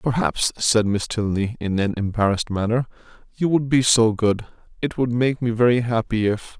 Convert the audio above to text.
"Perhaps," said Miss Tilney in an embarrassed manner, "you would be so good. It would make me very happy if—"